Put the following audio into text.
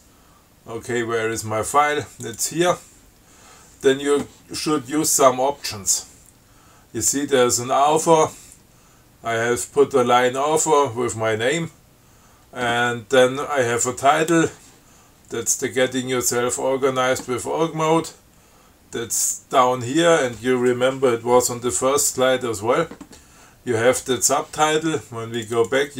Okay, where is my file? It's here. Then you should use some options. You see there's an author. I have put a line author with my name, and then I have a title. That's the Getting Yourself Organized with Org Mode. That's down here, and you remember it was on the first slide as well. You have the subtitle. When we go back,